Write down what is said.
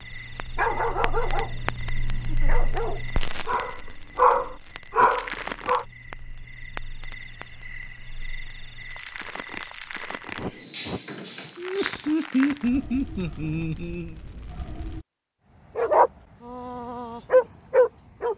(no speech)